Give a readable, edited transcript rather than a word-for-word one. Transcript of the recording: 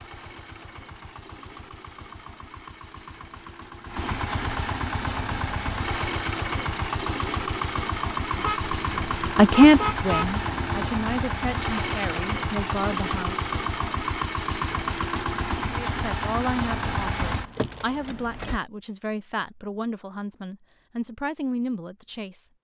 I can't swim. I can neither catch and carry nor guard the house. I accept all I have to offer. I have a black cat which is very fat but a wonderful huntsman, and surprisingly nimble at the chase.